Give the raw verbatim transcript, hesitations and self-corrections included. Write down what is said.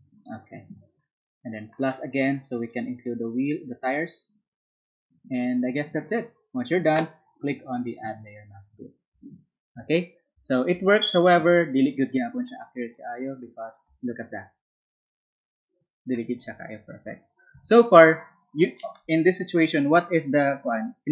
Okay, and then plus again, so we can include the wheel, the tires, and I guess that's it. Once you're done, click on the add layer mask tool. Okay, so it works. However, dili good gyapon siya accurate kaayo because look at that. Dili gid siya kaayo perfect. So far, you in this situation, what is the one?